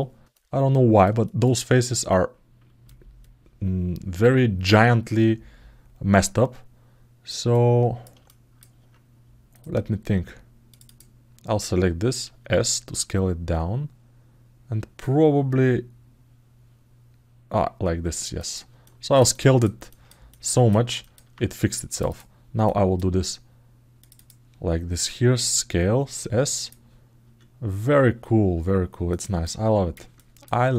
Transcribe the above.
I don't know why, but those faces are very giantly messed up. So let me think. I'll select this S to scale it down, and probably like this, yes. So I scaled it so much it fixed itself. Now I will do this like this here, scale S. Very cool, very cool. It's nice. I love it.